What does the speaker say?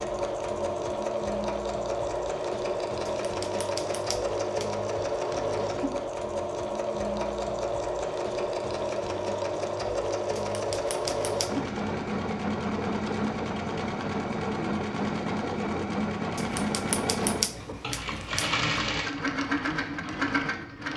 (no speech)